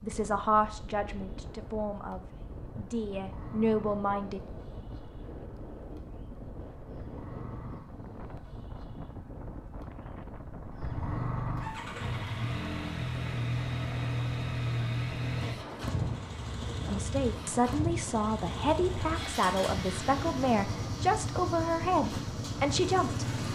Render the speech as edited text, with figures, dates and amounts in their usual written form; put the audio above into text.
This is a harsh judgment to form of dear, noble-minded. State suddenly saw the heavy pack saddle of the speckled mare just over her head, and she jumped.